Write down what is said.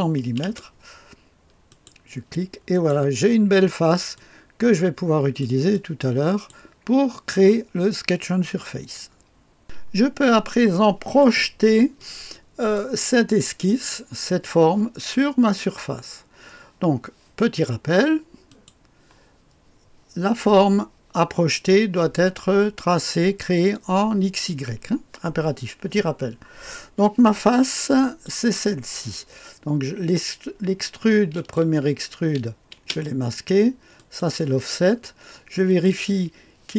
mm. Je clique et voilà, j'ai une belle face que je vais pouvoir utiliser tout à l'heure pour créer le Sketch on Surface. Je peux à présent projeter cette esquisse, cette forme, sur ma surface. Donc, petit rappel, la forme à projeter doit être tracée, créée en XY. Impératif, petit rappel. Donc ma face, c'est celle-ci. Donc l'extrude, le premier extrude, je l'ai masqué. Ça, c'est l'offset. Je vérifie qu'il